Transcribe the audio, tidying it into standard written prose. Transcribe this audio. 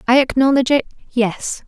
I acknowledge it, yes.